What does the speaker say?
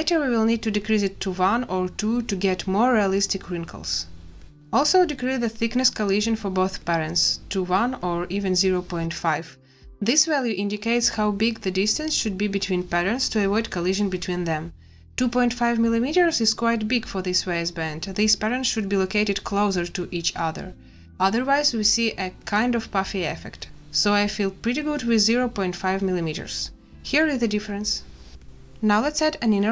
Later we will need to decrease it to 1 or 2 to get more realistic wrinkles. Also decrease the thickness collision for both parents to 1 or even 0.5. This value indicates how big the distance should be between parents to avoid collision between them. 2.5 mm is quite big for this waistband. These parents should be located closer to each other. Otherwise we see a kind of puffy effect. So I feel pretty good with 0.5 mm. Here is the difference. Now let's add an inner